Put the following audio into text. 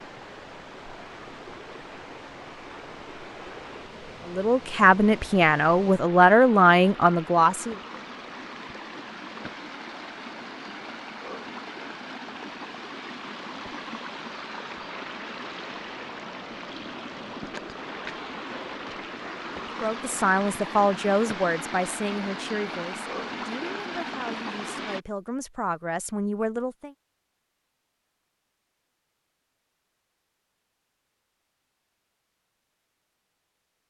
A little cabinet piano with a letter lying on the glossy. Broke the silence that followed Joe's words by saying in her cheery voice, "Do you remember how you used to play Pilgrim's Progress when you were a little thing?"